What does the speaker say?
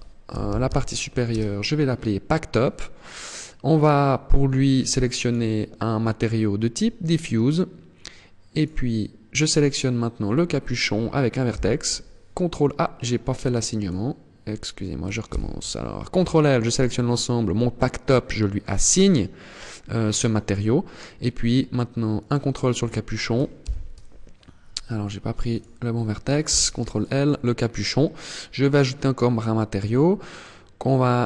la partie supérieure, je vais l'appeler Packtop. On va pour lui sélectionner un matériau de type Diffuse. Et puis, je sélectionne maintenant le capuchon avec un vertex. CTRL A, j'ai pas fait l'assignement. Excusez-moi, je recommence. Alors, CTRL L, je sélectionne l'ensemble. Mon Packtop, je lui assigne ce matériau. Et puis, maintenant, un CTRL sur le capuchon. Alors, j'ai pas pris le bon vertex. CTRL L, le capuchon. Je vais ajouter encore un matériau qu'on va